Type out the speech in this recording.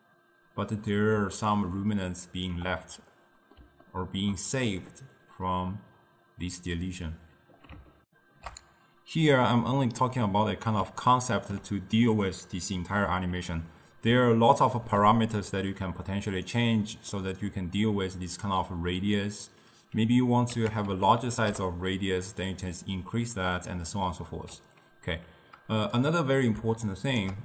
but there are some remnants being left or being saved from this deletion. Here I'm only talking about a kind of concept to deal with this entire animation. There are lots of parameters that you can potentially change so that you can deal with this kind of radius. Maybe you want to have a larger size of radius, then you can increase that and so on and so forth. Okay. Another very important thing